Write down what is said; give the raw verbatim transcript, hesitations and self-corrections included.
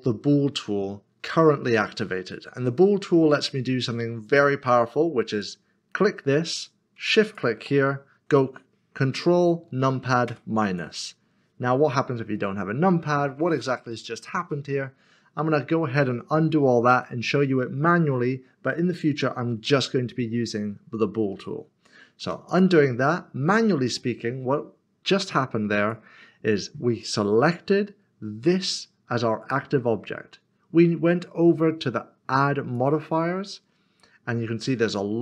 the Bool tool currently activated. And the Bool tool lets me do something very powerful, which is click this, shift click here, go control numpad minus. Now what happens if you don't have a numpad? What exactly has just happened here? I'm going to go ahead and undo all that and show you it manually, but in the future I'm just going to be using the Bool tool. So undoing that, manually speaking, what just happened there is we selected this as our active object. We went over to the add modifiers, and you can see there's a